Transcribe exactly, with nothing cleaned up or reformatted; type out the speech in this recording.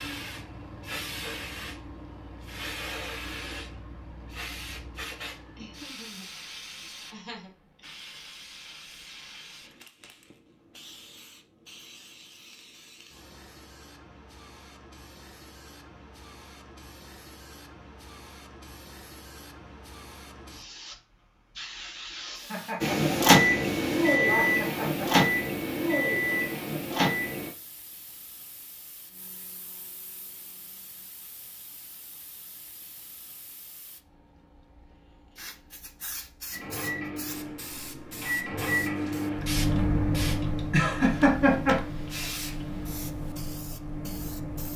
(no speech)